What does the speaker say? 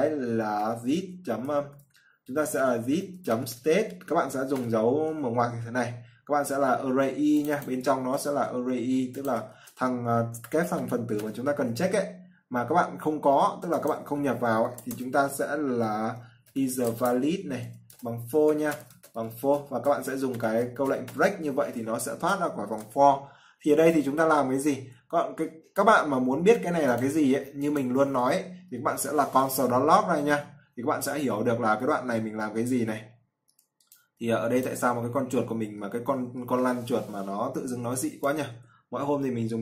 là chúng ta sẽ là this.state. Các bạn sẽ dùng dấu mở ngoặc như thế này. Các bạn sẽ là array e nha, bên trong nó sẽ là array e, tức là cái thằng phần tử mà chúng ta cần check ấy mà các bạn không có, tức là các bạn không nhập vào ấy, thì chúng ta sẽ là either valid này bằng for nha, bằng for, và các bạn sẽ dùng cái câu lệnh break như vậy thì nó sẽ thoát ra khỏi vòng for. Thì ở đây thì chúng ta làm cái gì? Các bạn mà muốn biết cái này là cái gì ấy, như mình luôn nói ấy, thì các bạn sẽ là console.log ra nha, thì các bạn sẽ hiểu được là cái đoạn này mình làm cái gì này. Thì ở đây tại sao mà cái con chuột của mình mà cái con lăn chuột mà nó tự dưng nó dị quá nhỉ? Mỗi hôm thì mình dùng